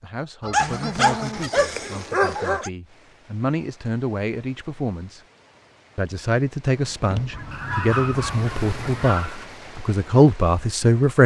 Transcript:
The house holds 7,000 people after therapy, and money is turned away at each performance. I decided to take a sponge together with a small portable bath because a cold bath is so refreshing.